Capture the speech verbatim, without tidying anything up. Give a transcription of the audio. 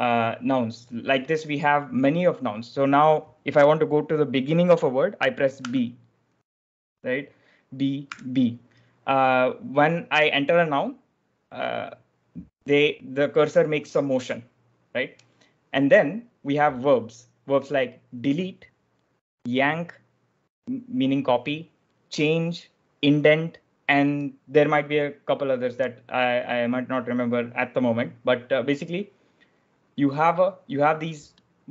uh, nouns. Like this, we have many of nouns. So now if I want to go to the beginning of a word, I press B, right? B, B. Uh, when I enter a noun, uh, they the cursor makes some motion, right? And then we have verbs, verbs like delete, yank, meaning copy, change, indent, and there might be a couple others that I, I might not remember at the moment. But uh, basically, you have a you have these